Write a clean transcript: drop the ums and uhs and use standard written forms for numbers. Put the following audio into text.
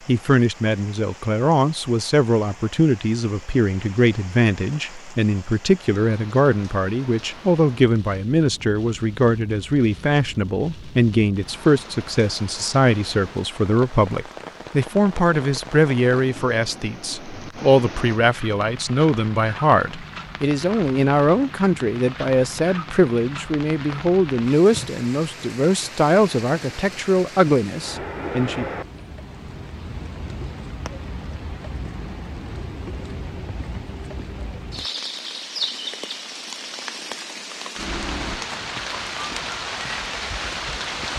He furnished Mademoiselle Clarence with several opportunities of appearing to great advantage, and in particular at a garden party which, although given by a minister, was regarded as really fashionable, and gained its first success in society circles for the Republic. They form part of his breviary for aesthetes. All the pre-Raphaelites know them by heart. It is only in our own country that by a sad privilege we may behold the newest and most diverse styles of architectural ugliness, and she...